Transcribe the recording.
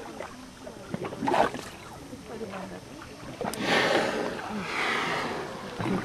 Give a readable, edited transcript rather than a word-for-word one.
(no speech)